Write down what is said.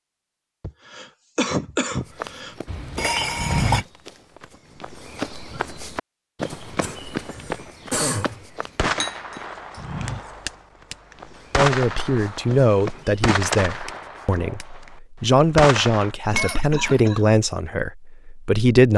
Appeared to know that he was there. Jean Valjean cast a penetrating glance on her, but he did not